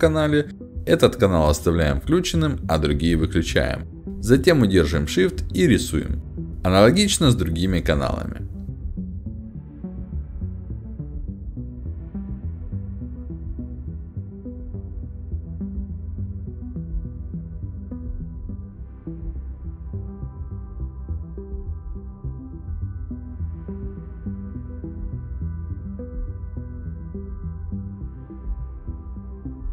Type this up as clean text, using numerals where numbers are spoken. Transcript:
канале, этот канал оставляем включенным, а другие выключаем. Затем удерживаем Shift и рисуем. Аналогично с другими каналами.